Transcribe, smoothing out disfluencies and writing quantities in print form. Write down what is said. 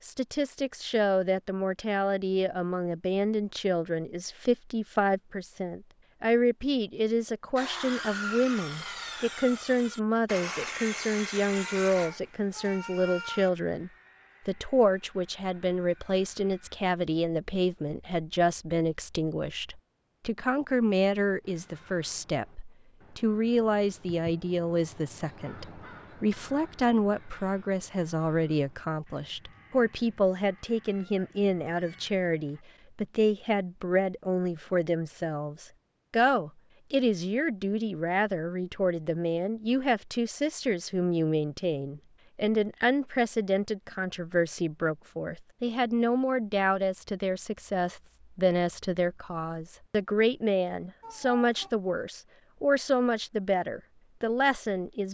Statistics show that the mortality among abandoned children is 55%. I repeat, it is a question of women. It concerns mothers, it concerns young girls, it concerns little children. The torch, which had been replaced in its cavity in the pavement, had just been extinguished. To conquer matter is the first step. To realize the ideal is the second. Reflect on what progress has already accomplished. Poor people had taken him in out of charity, but they had bread only for themselves. "Go. It is your duty rather," retorted the man. "You have 2 sisters whom you maintain." And an unprecedented controversy broke forth. They had no more doubt as to their success than as to their cause. The great man, so much the worse, or so much the better. The lesson is